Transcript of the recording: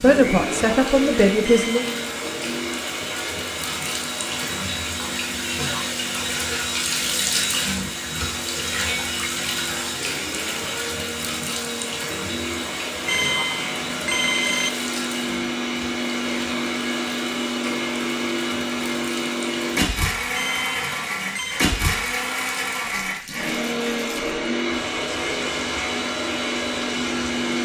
Bonaparte sat up on the bed with his